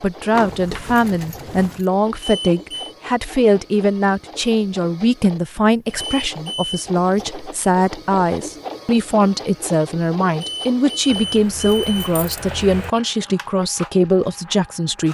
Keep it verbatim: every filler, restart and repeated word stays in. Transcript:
but drought and famine and long fatigue had failed even now to change or weaken the fine expression of his large, sad eyes. Reformed itself in her mind, in which she became so engrossed that she unconsciously crossed the cable of the Jackson Street